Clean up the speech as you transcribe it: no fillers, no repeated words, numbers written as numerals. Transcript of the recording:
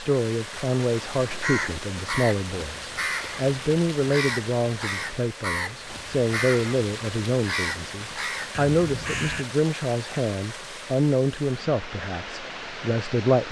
story of Conway's harsh treatment of the smaller boys, as Benny related the wrongs of his playfellows, saying very little of his own grievances. I noticed that Mr. Grimshaw's hand, unknown to himself perhaps, rested lightly